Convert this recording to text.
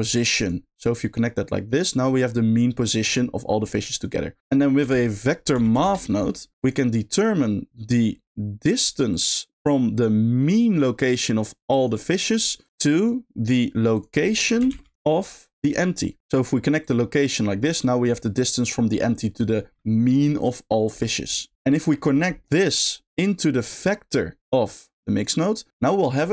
position. So if you connect that like this, now we have the mean position of all the faces together. And then with a vector math node, we can determine the distance from the mean location of all the fishes to the location of the empty. So if we connect the location like this, now we have the distance from the empty to the mean of all fishes. And if we connect this into the vector of the mix node, now we'll have